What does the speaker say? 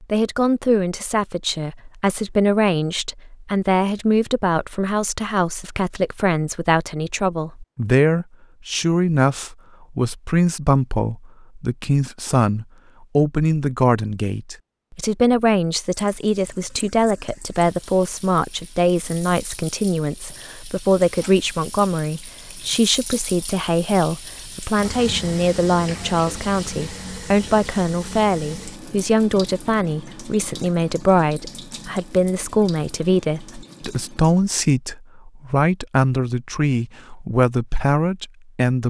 They had gone through into Staffordshire, as had been arranged, and there had moved about from house to house of Catholic friends without any trouble. There, sure enough, was Prince Bumpo, the king's son, opening the garden gate. It had been arranged that as Edith was too delicate to bear the forced march of days and nights' continuance before they could reach Montgomery, she should proceed to Hay Hill, a plantation near the line of Charles County, owned by Colonel Fairley, whose young daughter Fanny, recently made a bride, had been the schoolmate of Edith. A stone seat right under the tree where the parrot and the